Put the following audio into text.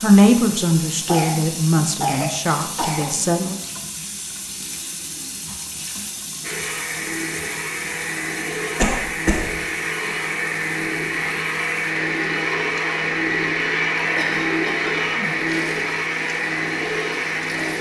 Her neighbors understood that it must have been a shock to be settled.